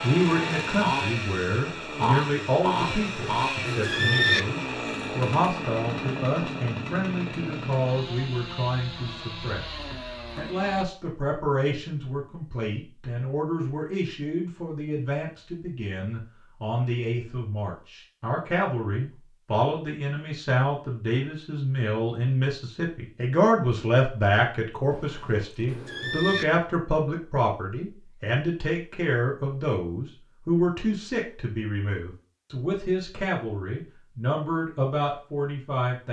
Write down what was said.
We were in a country where nearly all the people, except the Negroes, were hostile to us and friendly to the cause we were trying to suppress. At last the preparations were complete and orders were issued for the advance to begin on the 8th of March. Our cavalry followed the enemy south of Davis's Mill in Mississippi. A guard was left back at Corpus Christi to look after public property and to take care of those who were too sick to be removed. With his cavalry, numbered about 45,000.